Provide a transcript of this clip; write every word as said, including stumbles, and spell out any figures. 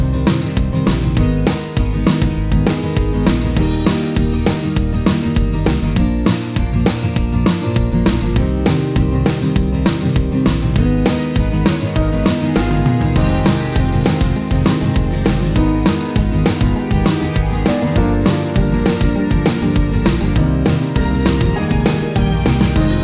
(no speech)